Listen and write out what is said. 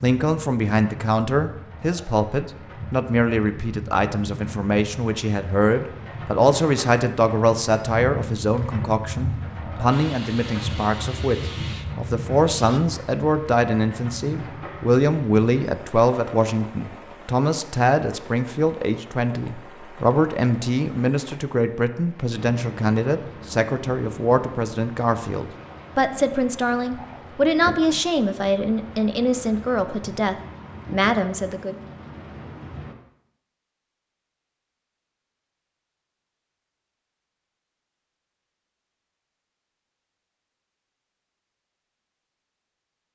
Lincoln, from behind the counter, his pulpit, not merely repeated items of information which he had heard, but also recited doggerel satire of his own concoction, punning and emitting sparks of wit. Of the 4 sons, Edward died in infancy, William Willie at 12 at Washington, Thomas Tad at Springfield, age 20, Robert M.T., Minister to Great Britain, presidential candidate, Secretary of War to President Garfield. But, said Prince Darling, would it not be a shame if I had an innocent girl put to death? Madam, said the good